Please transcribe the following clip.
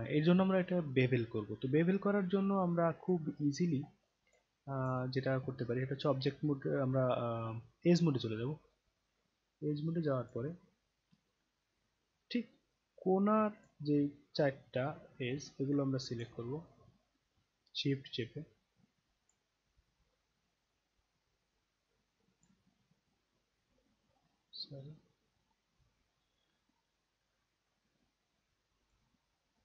এর জন্য আমরা এটা বেভেল করব। তো বেভেল করার জন্য আমরা খুব ইজিলি যেটা করতে পারি, এটা হচ্ছে অবজেক্ট মোড, আমরা এজ মোডে চলে যাব। এজ মোডে যাওয়ার পরে ঠিক কোনার যে 4টা এজ এগুলো আমরা সিলেক্ট করব শিফট চেপে।